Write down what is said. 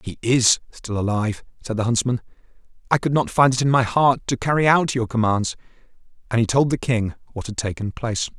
"He is still alive," said the huntsman. "I could not find it in my heart to carry out your commands." And he told the king what had taken place.